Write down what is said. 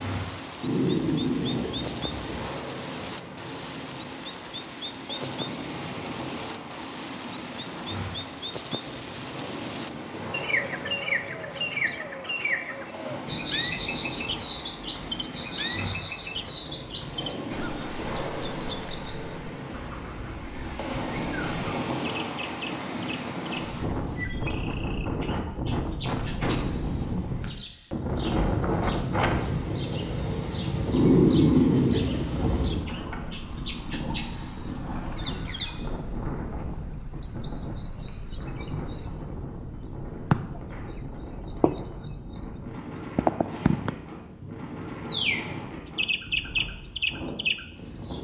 (no speech)